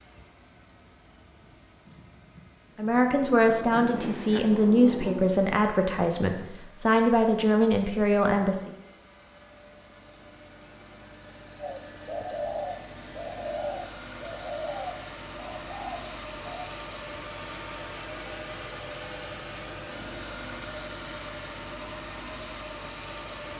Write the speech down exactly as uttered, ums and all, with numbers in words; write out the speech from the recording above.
americans were astounded to see in the newspapers an advertisement signed by the german imperial embassy